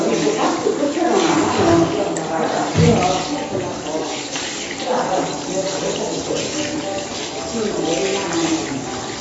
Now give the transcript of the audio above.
(no speech)